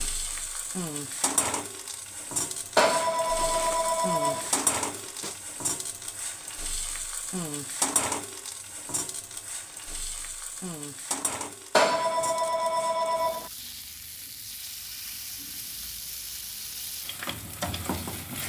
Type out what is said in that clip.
(no speech)